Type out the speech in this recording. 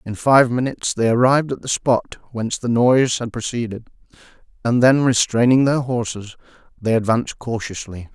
In 5 minutes they arrived at the spot whence the noise had proceeded, and then restraining their horses, they advanced cautiously.